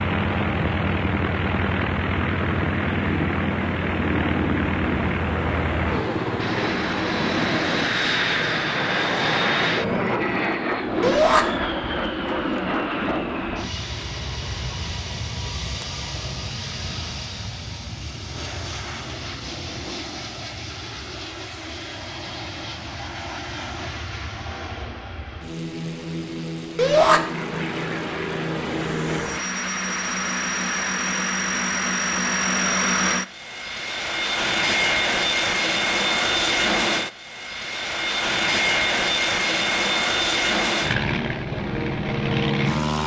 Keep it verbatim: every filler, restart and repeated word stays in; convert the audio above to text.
(no speech)